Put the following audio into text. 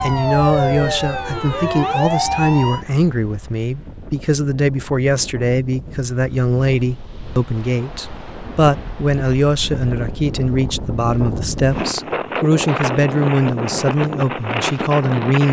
And you know, Alyosha, I've been thinking all this time you were angry with me because of the day before yesterday, because of that young lady, open gate. But when Alyosha and Rakitin reached the bottom of the steps, Grushenka's bedroom window was suddenly open and she called in a ringing